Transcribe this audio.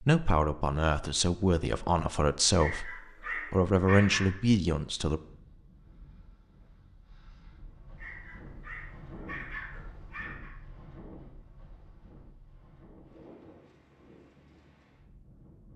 No power upon earth is so worthy of honor for itself, or of reverential obedience to the